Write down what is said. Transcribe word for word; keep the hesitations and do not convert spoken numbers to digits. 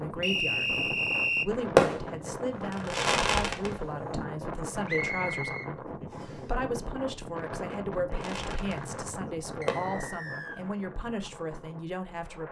the graveyard. Willie Wright had slid down the house roof a lot of times with his Sunday trousers on. But I was punished for it because I had to wear pants to Sunday school all summer. And when you're punished for a thing, you don't have to